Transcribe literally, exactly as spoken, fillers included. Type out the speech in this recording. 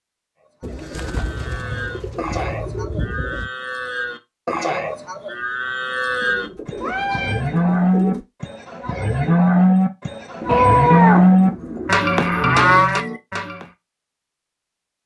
(no speech)